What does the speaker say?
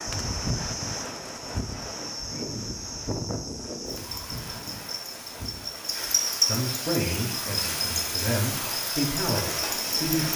Some strange, as it seems to them, fatality to be